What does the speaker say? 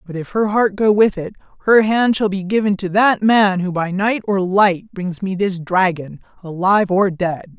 But if her heart go with it, her hand shall be given to that man who by night or light brings me this dragon, alive or dead."